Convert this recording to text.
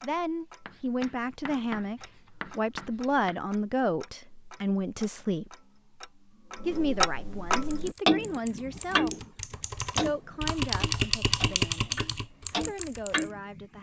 Then he went back to the hammock, wiped the blood on the goat, and went to sleep. "Give me the ripe ones and keep the green ones yourself." The goat climbed up and picked the bananas. Peter and the goat arrived at the